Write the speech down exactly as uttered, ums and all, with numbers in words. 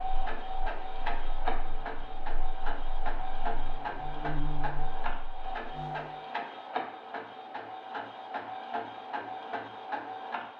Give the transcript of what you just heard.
(no speech)